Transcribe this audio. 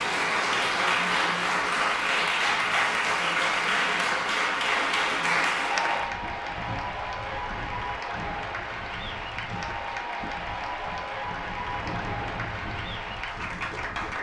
(no speech)